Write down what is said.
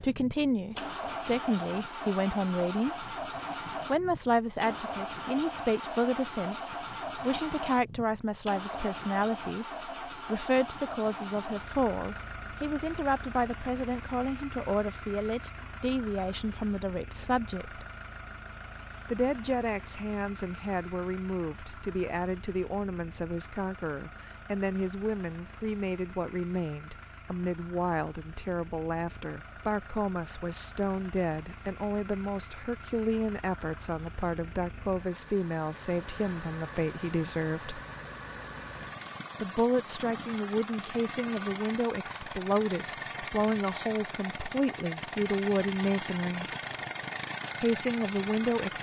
To continue, secondly, he went on reading, when Maslova's advocate, in his speech for the defence, wishing to characterise Maslova's personality, referred to the causes of her fall, he was interrupted by the President calling him to order for the alleged deviation from the direct subject. The dead Jedak's hands and head were removed to be added to the ornaments of his conqueror, and then his women cremated what remained. Amid wild and terrible laughter, Bar Comas was stone dead, and only the most Herculean efforts on the part of Dakova's females saved him from the fate he deserved. The bullet striking the wooden casing of the window exploded, blowing a hole completely through the wood and masonry. The casing of the window exploded.